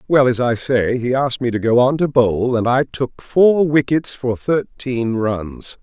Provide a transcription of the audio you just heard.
Well, as I say, he asked me to go on to bowl, and I took 4 wickets for 13 runs.